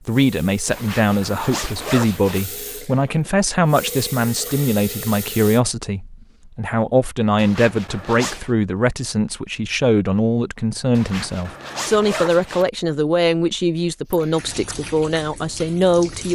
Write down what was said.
The reader may set me down as a hopeless busybody, when I confess how much this man stimulated my curiosity, and how often I endeavoured to break through the reticence which he showed on all that concerned himself. It's only for the recollection of the way in which you've used the poor knobsticks before now I say no to